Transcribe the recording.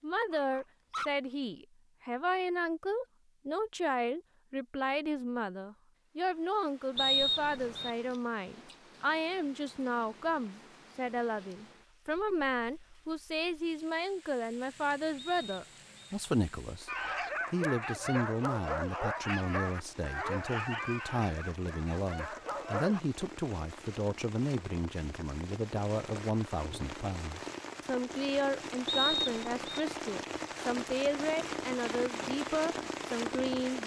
Mother, said he, have I an uncle? No, child, replied his mother. You have no uncle by your father's side or mine. I am just now come, said Aladdin, from a man who says he is my uncle and my father's brother. As for Nicholas, he lived a single man on the patrimonial estate until he grew tired of living alone, and then he took to wife the daughter of a neighbouring gentleman with a dower of £1,000. Some clear and transparent as crystal, some pale red and others deeper, some green,